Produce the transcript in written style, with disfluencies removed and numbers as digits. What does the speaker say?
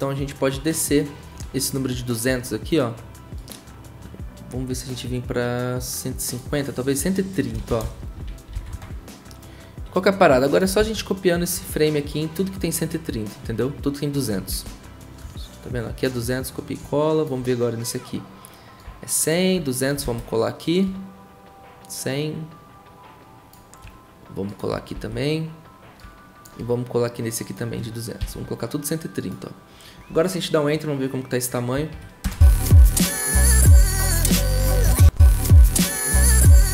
Então a gente pode descer esse número de 200 aqui, ó. Vamos ver se a gente vem para 150, talvez 130, ó. Qual que é a parada? Agora é só a gente copiando esse frame aqui em tudo que tem 130, entendeu? Tudo que tem 200. Tá vendo? Aqui é 200, copia e cola. Vamos ver agora nesse aqui. É 100, 200, vamos colar aqui. 100. Vamos colar aqui também. E vamos colar aqui nesse aqui também de 200. Vamos colocar tudo 130, ó. Agora se a gente dá um Enter, vamos ver como que tá esse tamanho.